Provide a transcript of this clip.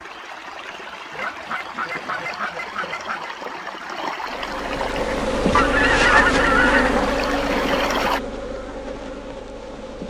(no speech)